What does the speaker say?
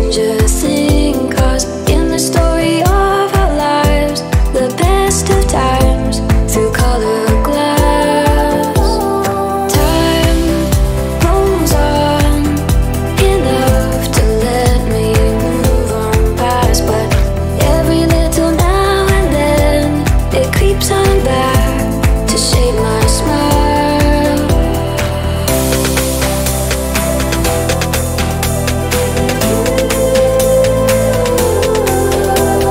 Just think us in the story of our lives, the best of times through colored glass. Time rolls on enough to let me move on past, but every little now and then it creeps on back to shade my smile.